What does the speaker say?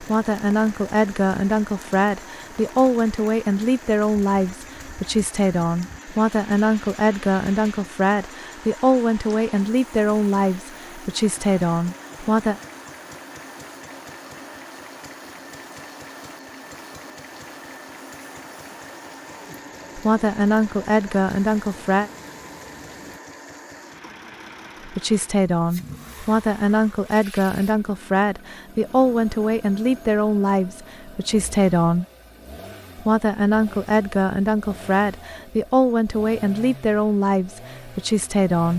Mother and Uncle Edgar and Uncle Fred, they all went away and lived their own lives, but she stayed on. Mother and Uncle Edgar and Uncle Fred, they all went away and lived their own lives, but she stayed on. Mother and Uncle Edgar and Uncle Fred, but she stayed on. Mother and Uncle Edgar and Uncle Fred, they all went away and lived their own lives, but she stayed on. Mother and Uncle Edgar and Uncle Fred, they all went away and lived their own lives, but she stayed on.